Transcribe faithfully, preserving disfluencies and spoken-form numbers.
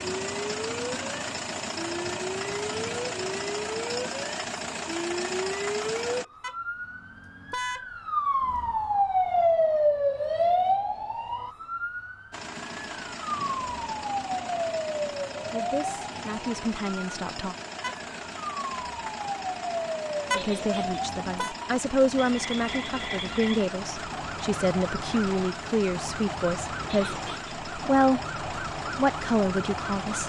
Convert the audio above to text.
With this, Matthew's companion stopped talking, because they had reached the vine. "I suppose you are Mister Matthew Cuthbert of Green Gables?" she said in a peculiarly clear, sweet voice. "Because, well, what color would you call this?"